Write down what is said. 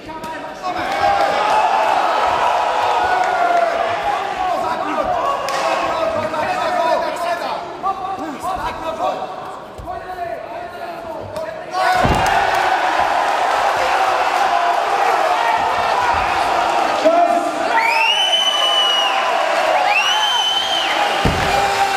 (no speech)